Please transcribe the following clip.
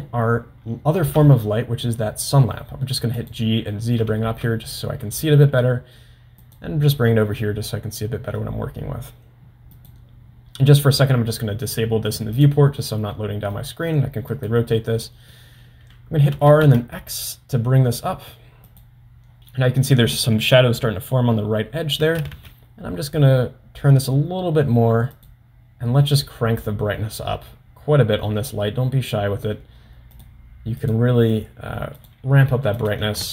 our other form of light, which is that sun lamp. I'm just going to hit G and Z to bring it up here just so I can see it a bit better. And just bring it over here just so I can see a bit better what I'm working with. And just for a second, I'm just going to disable this in the viewport just so I'm not loading down my screen. I can quickly rotate this. I'm going to hit R and then X to bring this up. And I can see there's some shadows starting to form on the right edge there. And I'm just going to turn this a little bit more, and let's just crank the brightness up quite a bit on this light. Don't be shy with it. You can really ramp up that brightness